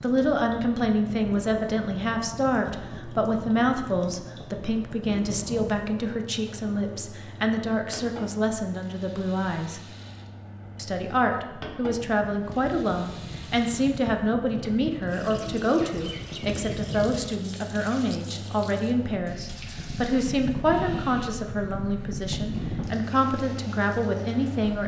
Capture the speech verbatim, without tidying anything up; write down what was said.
The little uncomplaining thing was evidently half starved, but with the mouthfuls the pink began to steal back into her cheeks and lips, and the dark circles lessened under the blue eyes. Study Art, who was traveling quite alone and seemed to have nobody to meet her or to go to except a fellow student of her own age, already in Paris, but who seemed quite unconscious of her lonely position and competent to grapple with anything or